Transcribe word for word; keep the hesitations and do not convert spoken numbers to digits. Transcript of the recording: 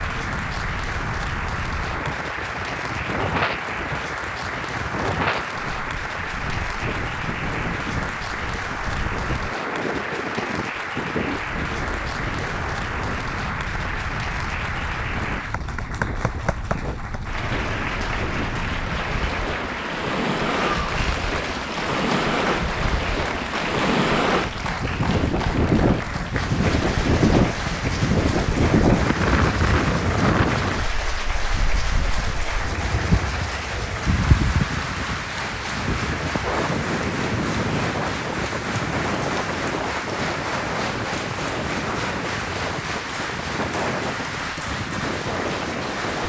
(no speech)